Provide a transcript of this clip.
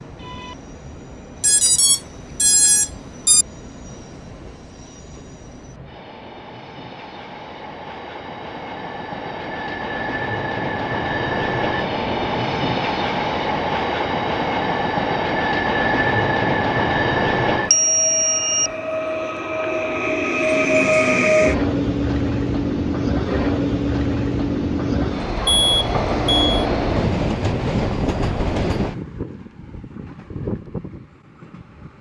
(no speech)